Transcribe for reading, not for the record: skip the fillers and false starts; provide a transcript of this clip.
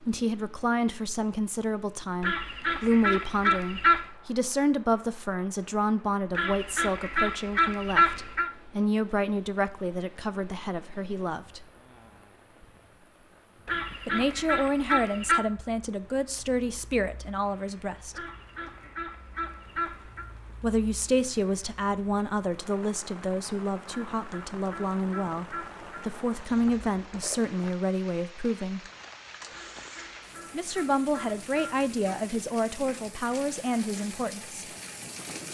and he had reclined for some considerable time, gloomily pondering. He discerned above the ferns a drawn bonnet of white silk approaching from the left, and Eobright knew directly that it covered the head of her he loved. But nature or inheritance had implanted a good, sturdy spirit in Oliver's breast. Whether Eustacia was to add one other to the list of those who loved too hotly to love long and well, the forthcoming event was certainly a ready way of proving. Mr. Bumble had a great idea of his oratorical powers and his importance.